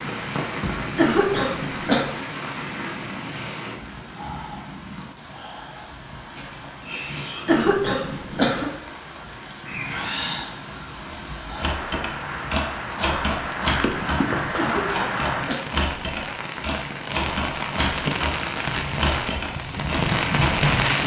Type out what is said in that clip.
(no speech)